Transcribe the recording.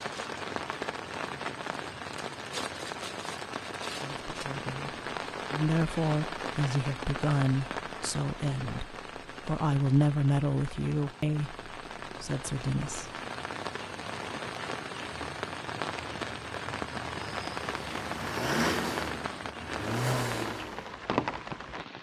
And therefore, as you have begun, so end, for I will never meddle with you, said Sir Dinas.